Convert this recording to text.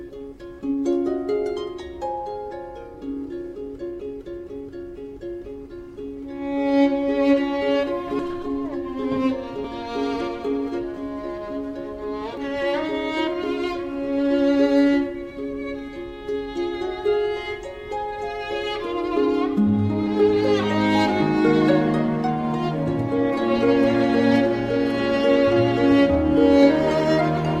(no speech)